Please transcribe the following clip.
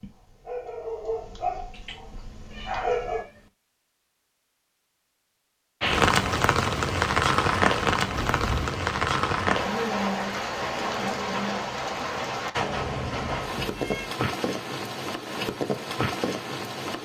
(no speech)